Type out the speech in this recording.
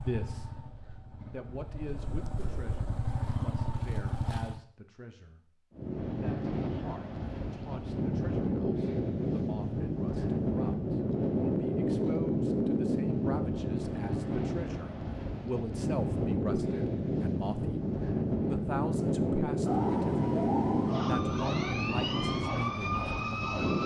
this, that what is with the treasure must bear as the treasure, that heart taunts the treasure house, the moth and rust corrupt, will be exposed to the same ravages as the treasure, will itself be rusted and moth-eaten. The thousands who pass through it every day, not one enlightens his neighbor enough to